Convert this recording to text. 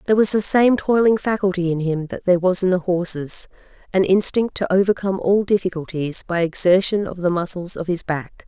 There was the same toiling faculty in him that there was in the horses, an instinct to overcome all difficulties by exertion of the muscles of his back.